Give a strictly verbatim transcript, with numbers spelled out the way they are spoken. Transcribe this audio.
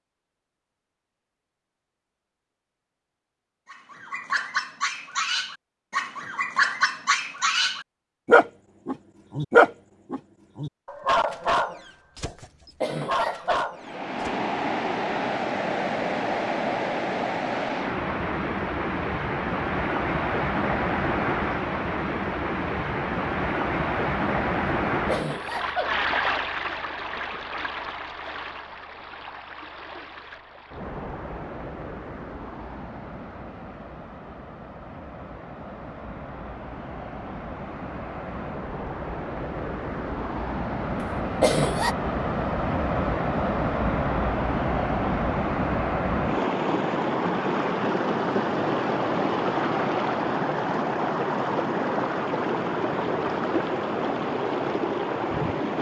(no speech)